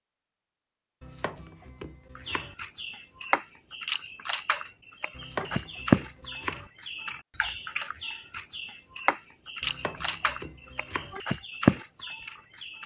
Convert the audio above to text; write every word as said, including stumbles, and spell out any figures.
(no speech)